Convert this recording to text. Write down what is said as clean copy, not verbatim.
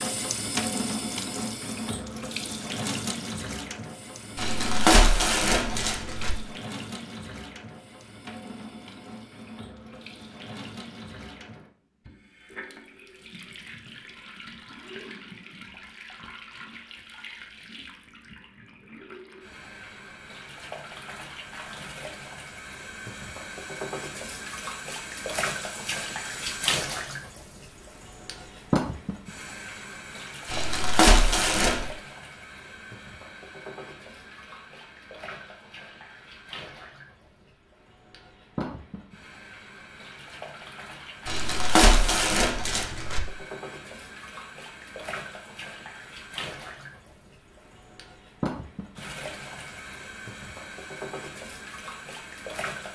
(no speech)